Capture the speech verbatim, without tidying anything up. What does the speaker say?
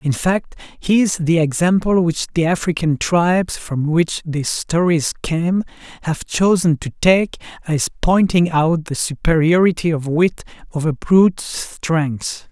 In fact, he is the example which the African tribes from which these stories came have chosen to take as pointing out the superiority of wit over brute strength.